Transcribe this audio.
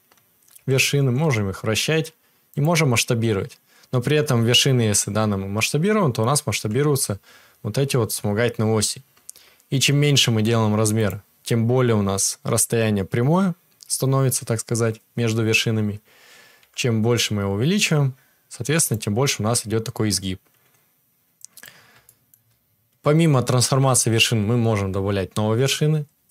вершины, можем их вращать и можем масштабировать. Но при этом вершины, если мы масштабируем, то у нас масштабируются вот эти вот вспомогательные оси. И чем меньше мы делаем размер, тем более у нас расстояние прямое становится, так сказать, между вершинами. Чем больше мы его увеличиваем, соответственно, тем больше у нас идет такой изгиб. Помимо трансформации вершин мы можем добавлять новые вершины.